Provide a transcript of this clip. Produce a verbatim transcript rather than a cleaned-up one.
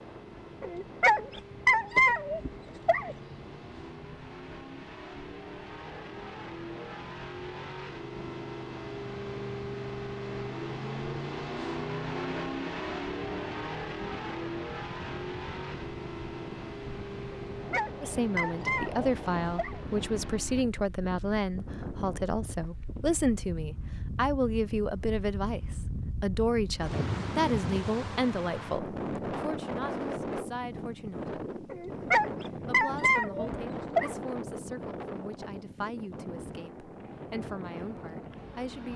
At the same moment, the other file, which was proceeding toward the Madeleine, halted also. Listen to me. I will give you a bit of advice. Adore each other. That is legal and delightful. Fortunatus beside Fortunato. Applause from the whole table. This forms the circle from which I defy you to escape. And for my own part, I should be